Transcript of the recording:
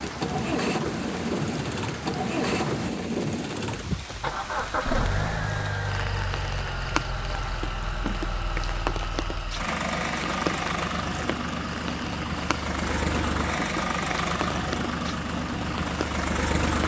(no speech)